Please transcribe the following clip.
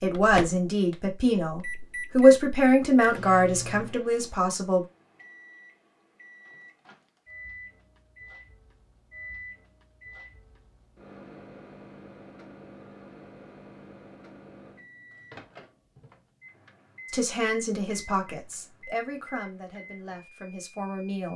It was, indeed, Peppino, who was preparing to mount guard as comfortably as possible. His hands into his pockets, every crumb that had been left from his former meal